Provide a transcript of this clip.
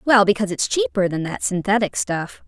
Well, because it's cheaper than that synthetic stuff.